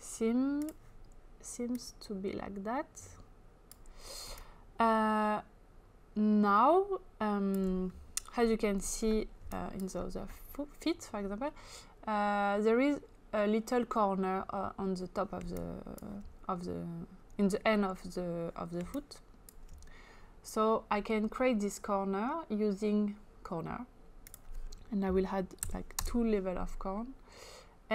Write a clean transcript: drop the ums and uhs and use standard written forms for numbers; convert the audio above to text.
seems to be like that. Now, as you can see in the other feet, for example, there is a little corner on the top of in the end of the foot. So I can create this corner using corner, and I will add like 2 levels of corner.